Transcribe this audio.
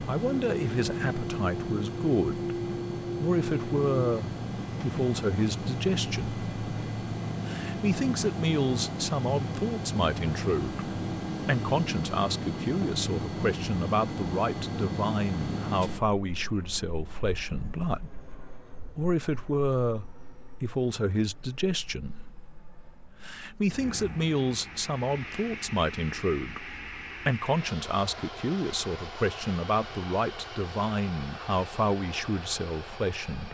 I wonder if his appetite was good, Or if also his digestion? Methinks at meals some odd thoughts might intrude, And conscience ask a curious sort of question About the right divine how far we should Sell flesh and blood; or if also his digestion? Methinks at meals some odd thoughts might intrude, And conscience ask a curious sort of question About the right divine how far we should Sell flesh and blood.